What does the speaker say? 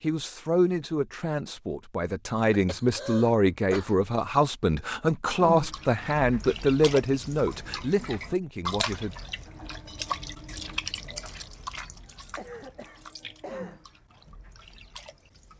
He was thrown into a transport by the tidings Mr. Lorry gave her of her husband, and clasped the hand that delivered his note, little thinking what it had.